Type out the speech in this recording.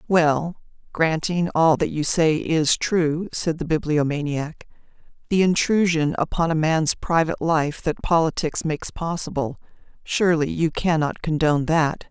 "Well, granting all that you say is true," said the bibliomaniac, "the intrusion upon a man's private life that politics makes possible, surely you cannot condone that."